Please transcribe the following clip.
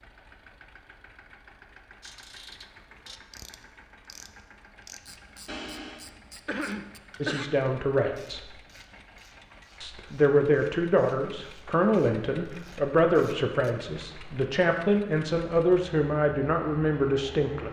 This is down to rights. There were their 2 daughters, Colonel Linton, a brother of Sir Francis, the chaplain, and some others whom I do not remember distinctly.